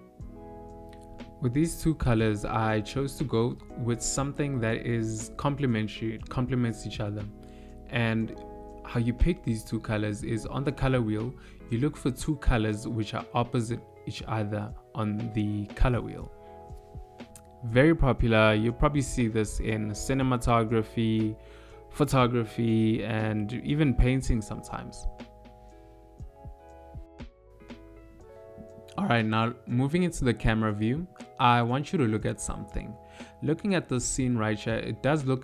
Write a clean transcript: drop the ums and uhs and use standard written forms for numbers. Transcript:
With these two colors, I chose to go with something that is complementary, it complements each other. And how you pick these two colors is on the color wheel, you look for two colors which are opposite each other on the color wheel. Very popular. You'll probably see this in cinematography, photography, and even painting sometimes. Alright, now moving into the camera view, I want you to look at something. Looking at this scene right here, it does look